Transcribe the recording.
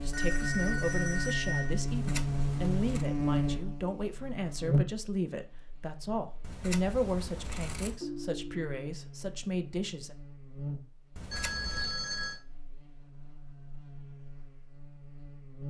Just take this note over to Mrs. Shad this evening and leave it, mind you. Don't wait for an answer, but just leave it. That's all. There never were such pancakes, such purees, such made dishes.